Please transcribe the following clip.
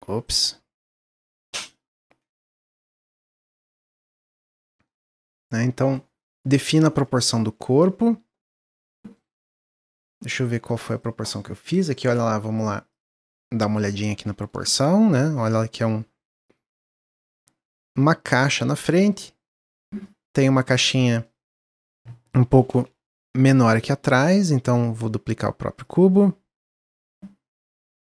Whoops. Né? Então, defina a proporção do corpo. Deixa eu ver qual foi a proporção que eu fiz aqui. Olha lá, vamos lá. Dar uma olhadinha aqui na proporção, né? Olha lá que é uma caixa na frente. Tem uma caixinha um pouco menor aqui atrás. Então, vou duplicar o próprio cubo.